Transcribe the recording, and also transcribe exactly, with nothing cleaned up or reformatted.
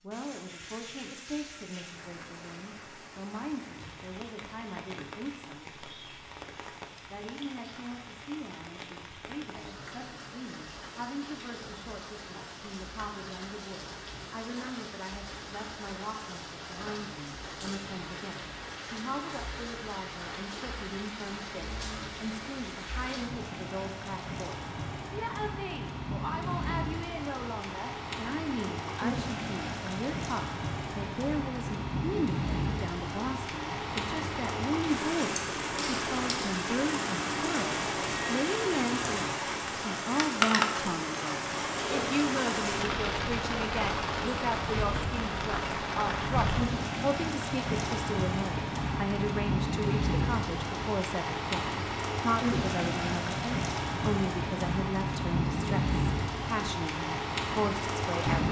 Well, it was a fortunate mistake, said Missus Rachel Lynde. Well, mind you, there was a time I didn't think so. That evening I came up to see Anne and she treated me with such esteem. Having traversed a short distance between the cottage and the wood, I remembered that I had left my walking stick behind me and was sent again. He held it up to his lodger and shook his infirm fist, and screamed at the high and pitch of his old cracked voice. "Get a thing, or I won't have you here no longer." And I knew I should hear from your talk that there wasn't anything down to Boston but just that one voice who called from birds and squirrels, laying lances, and all that common talk. "If you murder me with your screeching again, look out for your skin flesh. I'll thrust you." Hoping to speak with Crystal Lenore, I had arranged to reach the cottage before seven o'clock, not because I was unhappy, only because I had left her in distress, passionately, forced its way out.